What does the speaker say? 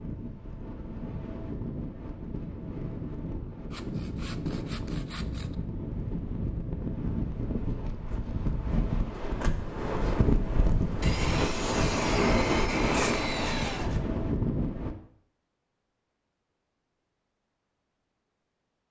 (no speech)